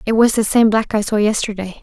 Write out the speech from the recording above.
It was the same black I saw yesterday.